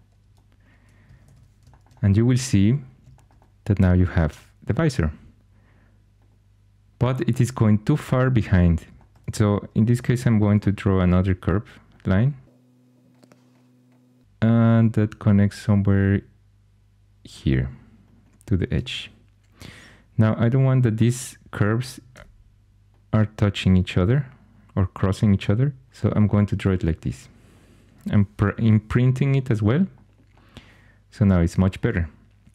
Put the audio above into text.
And you will see that now you have the visor. But it is going too far behind. So in this case, I'm going to draw another curved line. And that connects somewhere here to the edge. Now I don't want that these curves are touching each other or crossing each other. So I'm going to draw it like this. I'm imprinting it as well. So now it's much better.